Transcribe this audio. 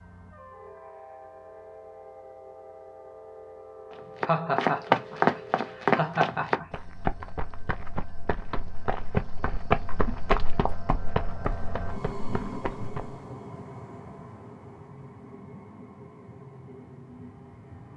(no speech)